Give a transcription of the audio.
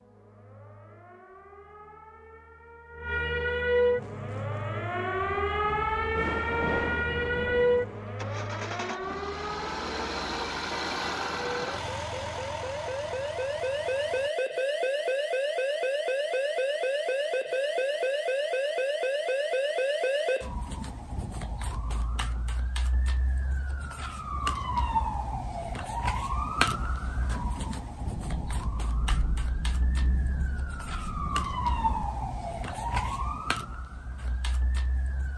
(no speech)